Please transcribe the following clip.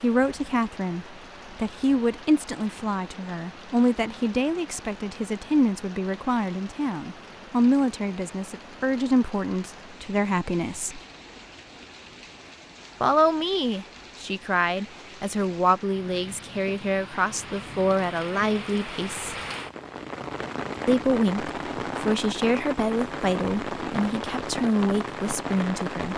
He wrote to Catherine that he would instantly fly to her, only that he daily expected his attendance would be required in town on military business of urgent importance to their happiness. "Follow me," she cried, as her wobbly legs carried her across the floor at a lively pace. Leopold winked, for she shared her bed with Fido, and he kept her awake, whispering to her.